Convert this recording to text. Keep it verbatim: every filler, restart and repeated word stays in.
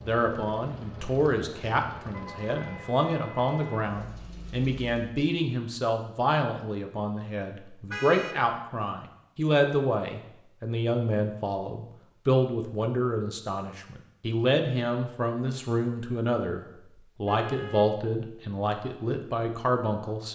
Thereupon he tore his cap from his head and flung it upon the ground, and began beating himself violently upon the head. With great outcry he led the way, and the young man followed, filled with wonder and astonishment. He led him from this room to another, like it vaulted and like it lit by carbuncles.